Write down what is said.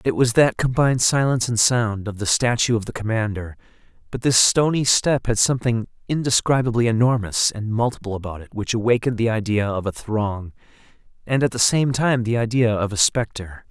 It was that combined silence and sound of the statue of the commander, but this stony step had something indescribably enormous and multiple about it, which awakened the idea of a throng, and at the same time the idea of a specter.